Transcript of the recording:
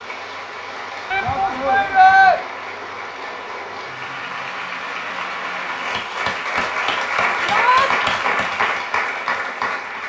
(no speech)